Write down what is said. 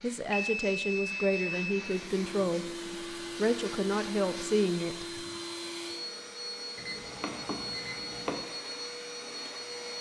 His agitation was greater than he could control. Rachel could not help seeing it.